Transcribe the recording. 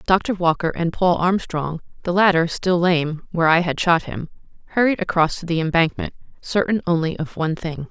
Dr. Walker and Paul Armstrong, the latter still lame where I had shot him, hurried across to the embankment, certain only of one thing.